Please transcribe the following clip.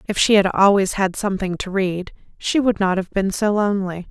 If she had always had something to read, she would not have been so lonely.